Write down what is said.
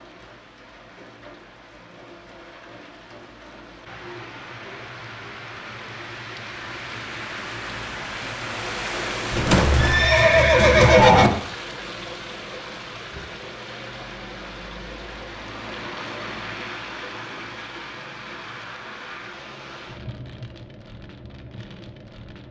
(no speech)